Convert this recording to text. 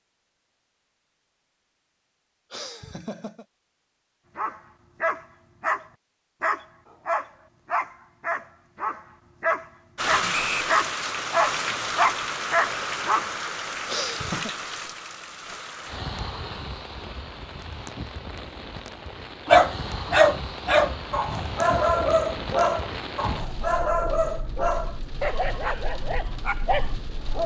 (no speech)